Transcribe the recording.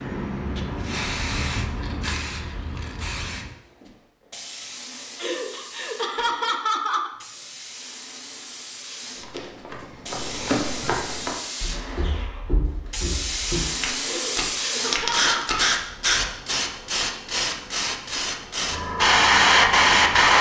(no speech)